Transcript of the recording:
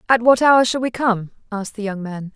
"At what hour shall we come?" asked the young man.